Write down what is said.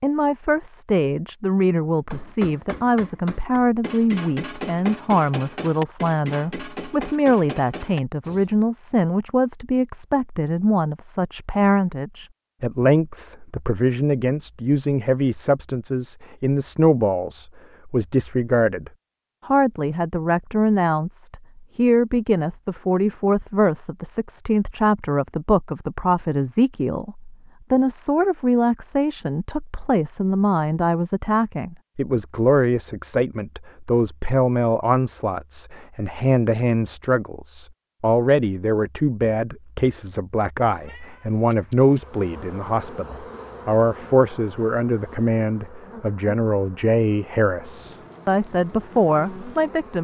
In my first stage, the reader will perceive that I was a comparatively weak and harmless little slander, with merely that taint of original sin which was to be expected in one of such parentage. At length, the provision against using heavy substances in the snowballs was disregarded. Hardly had the rector announced, "Here beginneth the 44th verse of the 16th chapter of the book of the prophet Ezekiel," then a sort of relaxation took place in the mind I was attacking. It was glorious excitement, those pell-mell onslaughts and hand-to-hand struggles. Already there were 2 bad cases of black eye and 1 of nosebleed in the hospital. Our forces were under the command of General J. Harris. As I said before, my victim